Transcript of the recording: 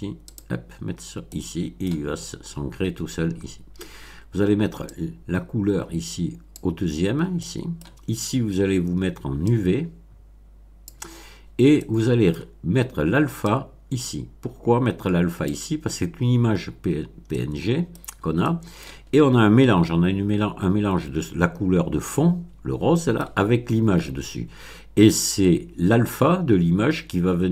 Hop, mettre ça ici et il va s'ancrer tout seul ici. Vous allez mettre la couleur ici au deuxième, ici vous allez vous mettre en UV et vous allez mettre l'alpha ici. Pourquoi mettre l'alpha ici? Parce que c'est une image PNG qu'on a et on a un mélange, un mélange de la couleur de fond, le rose là, avec l'image dessus et c'est l'alpha de l'image qui va venir